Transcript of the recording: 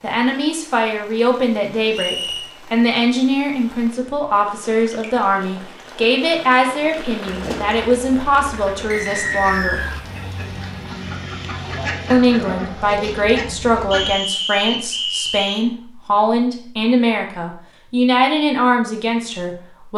The enemy's fire reopened at daybreak, and the engineer and principal officers of the army gave it as their opinion that it was impossible to resist longer. In England, by the great struggle against France, Spain, Holland, and America, united in arms against her,